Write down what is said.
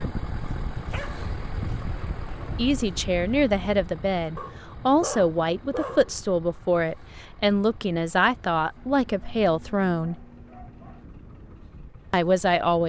Easy chair near the head of the bed, also white with a footstool before it, and looking, as I thought, like a pale throne. Why was I always